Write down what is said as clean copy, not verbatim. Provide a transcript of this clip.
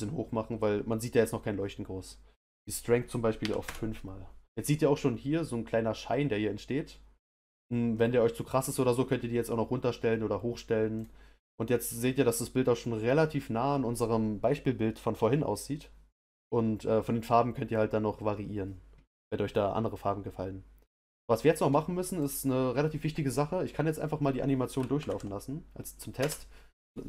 hoch machen, weil man sieht ja jetzt noch kein Leuchten groß. Die Strength zum Beispiel auf 5 mal. Jetzt seht ihr auch schon hier so ein kleiner Schein, der hier entsteht. Wenn der euch zu krass ist oder so, könnt ihr die jetzt auch noch runterstellen oder hochstellen. Und jetzt seht ihr, dass das Bild auch schon relativ nah an unserem Beispielbild von vorhin aussieht. Und von den Farben könnt ihr halt dann noch variieren, wenn euch da andere Farben gefallen. Was wir jetzt noch machen müssen, ist eine relativ wichtige Sache. Ich kann jetzt einfach mal die Animation durchlaufen lassen, als zum Test.